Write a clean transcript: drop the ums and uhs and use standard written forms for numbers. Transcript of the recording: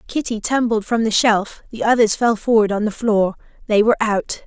Kitty tumbled from the shelf, the others fell forward on the floor. They were out.